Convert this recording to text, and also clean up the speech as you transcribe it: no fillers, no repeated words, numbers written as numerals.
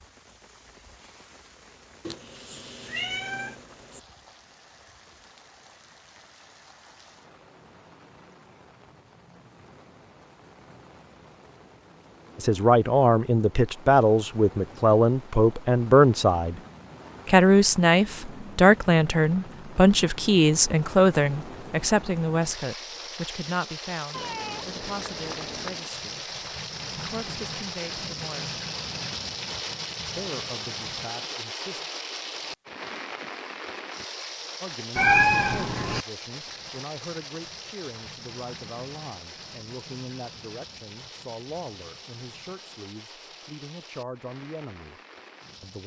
his right arm in the pitched battles with McClellan, Pope, and Burnside. Cattaraugus knife, dark lantern, bunch of keys, and clothing, excepting the waistcoat, which could not be found, were deposited at the registry. The corpse was conveyed to the morgue. The bearer of the dispatch insisted arguments in the position when I heard a great cheering to the right of our line, and looking in that direction, saw Lawler in his shirt sleeves leading a charge on the enemy.